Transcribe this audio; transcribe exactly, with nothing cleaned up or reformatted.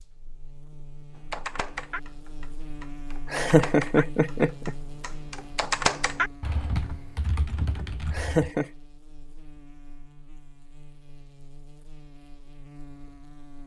(no speech)